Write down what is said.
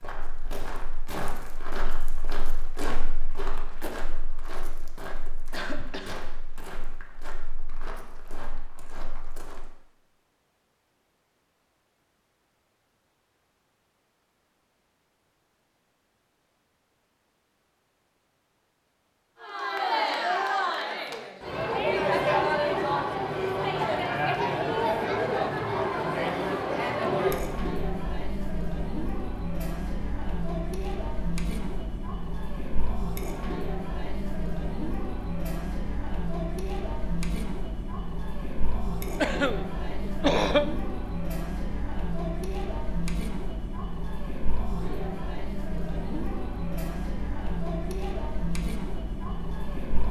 (no speech)